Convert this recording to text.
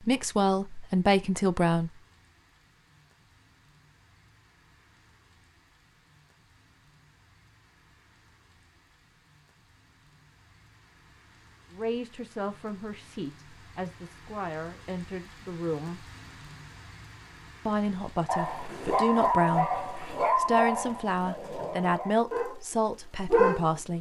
Mix well and bake until brown. Raised herself from her seat as the squire entered the room. Fine in hot butter, but do not brown. Stir in some flour, then add milk, salt, pepper and parsley.